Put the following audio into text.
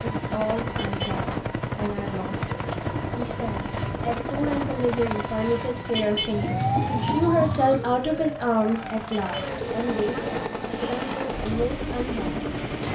It's all fragile, and I lost it," he said, as soon as the misery permitted clear thinking. She drew herself out of his arms at last, and they sat, silent and most unhappy.